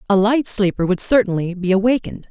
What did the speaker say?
A light sleeper would certainly be awakened.